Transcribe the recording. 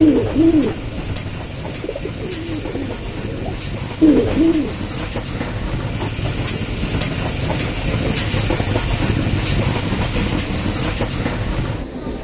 (no speech)